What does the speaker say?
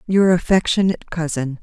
Your affectionate cousin,